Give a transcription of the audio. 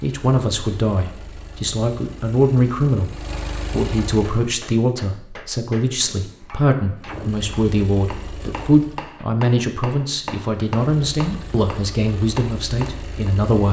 Each one of us would die, just like an ordinary criminal, were he to approach the altar sacrilegiously. Pardon, most worthy lord, but could I manage a province if I did not understand? Allah has gained wisdom of state in another way.